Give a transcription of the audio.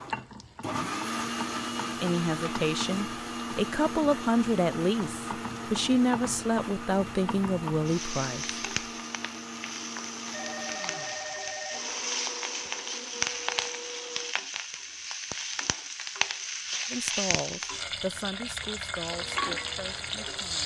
Any hesitation? A couple of hundred at least, but she never slept without thinking of Willie Price. Stalls. The Sunday school stalls stood first in town.